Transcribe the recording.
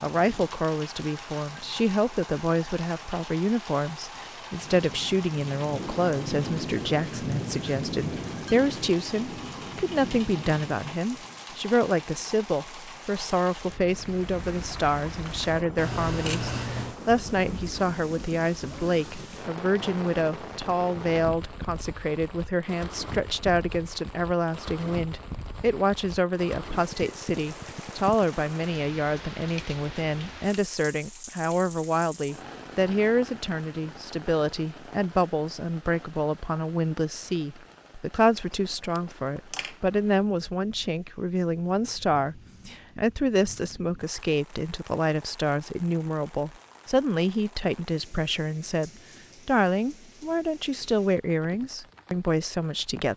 A rifle corps was to be formed. She hoped that the boys would have proper uniforms, instead of shooting in their old clothes, as Mr. Jackson had suggested. There was Tewson. Could nothing be done about him? She wrote like the Sibyl. Her sorrowful face moved over the stars, and shattered their harmonies. Last night he saw her with the eyes of Blake, a virgin widow, tall, veiled, consecrated, with her hands stretched out against an everlasting wind. It watches over the apostate city, taller by many a yard than anything within, and asserting, however wildly, that here is eternity, stability, and bubbles unbreakable upon a windless sea. The clouds were too strong for it, but in them was one chink, revealing one star, and through this the smoke escaped into the light of stars innumerable. Suddenly he tightened his pressure and said, "Darling, why don't you still wear earrings? Bring boys so much together."